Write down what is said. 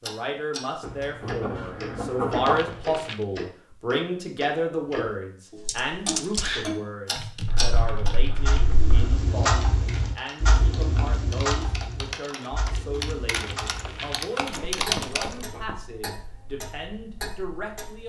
The writer must therefore, so far as possible, bring together the words and groups of words that are related in thought, and keep apart those which are not so related. Avoid making one passage depend directly